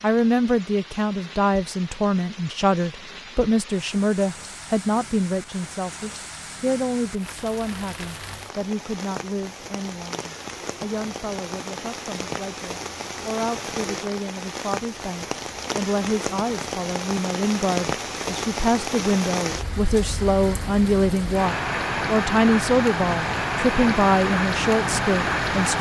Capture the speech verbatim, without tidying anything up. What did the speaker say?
I remembered the account of Dives in torment and shuddered. But Mister Shimerda had not been rich and selfish. He had only been so unhappy that he could not live any longer. A young fellow would look up from his ledger, or out through the grating of his father's bank, and let his eyes follow Lena Lingard as she passed the window with her slow, undulating walk, or Tiny Soderball tripping by in her short skirt and